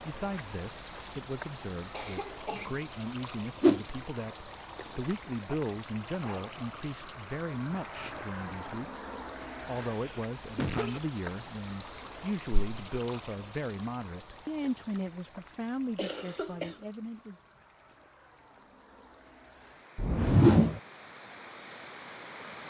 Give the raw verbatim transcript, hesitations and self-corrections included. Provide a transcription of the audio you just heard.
Besides this, it was observed with great uneasiness by the people that the weekly bills in general increased very much during these weeks, although it was at a time of the year when usually the bills are very moderate. Marie Antoinette was profoundly distressed by the evident